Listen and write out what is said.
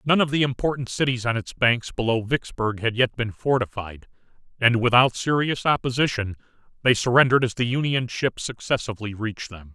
None of the important cities on its banks below Vicksburg had yet been fortified, and without serious opposition, they surrendered as the Union ships successively reached them.